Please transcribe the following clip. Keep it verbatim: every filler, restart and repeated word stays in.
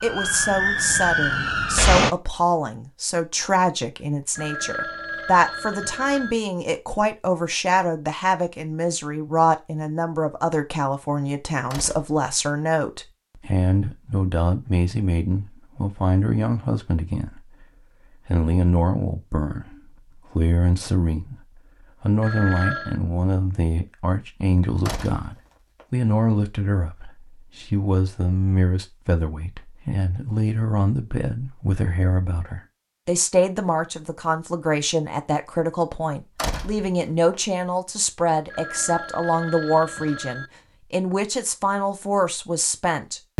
It was so sudden, so appalling, so tragic in its nature, that for the time being it quite overshadowed the havoc and misery wrought in a number of other California towns of lesser note. And no doubt Maisie Maiden will find her young husband again, and Leonora will burn, clear and serene, a northern light and one of the archangels of God. Leonora lifted her up. She was the merest featherweight, and laid her on the bed with her hair about her. They stayed the march of the conflagration at that critical point, leaving it no channel to spread except along the wharf region, in which its final force was spent,